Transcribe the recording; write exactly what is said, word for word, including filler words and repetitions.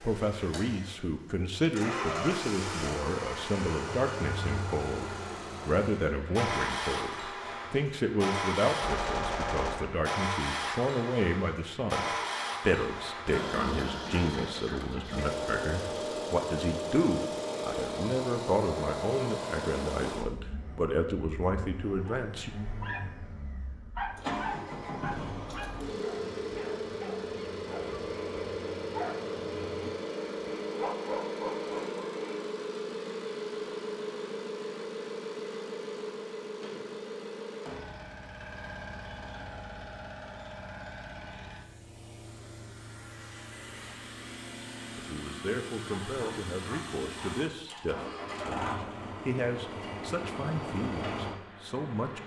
Professor Rees, who considers the chrysalis more a symbol of darkness and cold, rather than of winter and cold, thinks it was without difference because the darkness is torn away by the sun. Fiddlestick on his genius, little Mister Nutcracker. What does he do? I have never thought of my own aggrandizement, but as it was likely to advance, he was therefore compelled to have recourse to this death. He has such fine feelings, so much